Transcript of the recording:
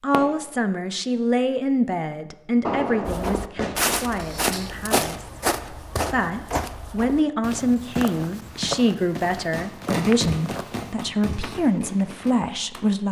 All summer she lay in bed, and everything was kept quiet in the palace. But when the autumn came, she grew better. A vision that her appearance in the flesh was like